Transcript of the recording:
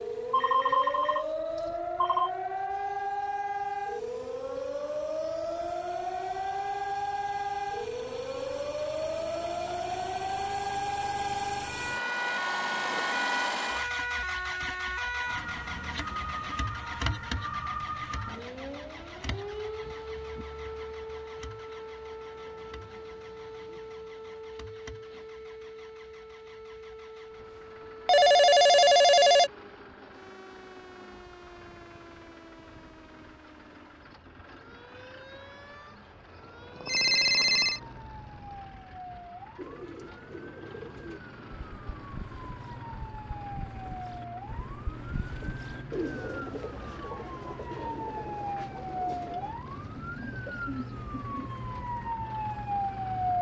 (no speech)